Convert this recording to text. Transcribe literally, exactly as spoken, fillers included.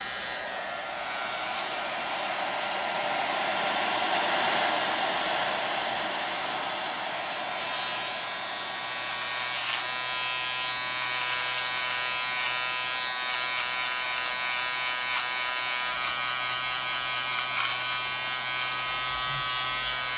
(no speech)